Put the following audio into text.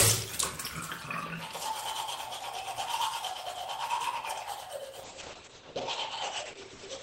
(no speech)